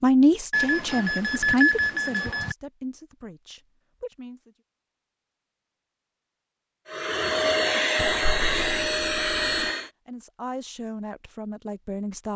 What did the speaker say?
My niece, Jane Champion, has kindly consented to step into the breach, which means that you... And his eyes shone out from it like burning stars.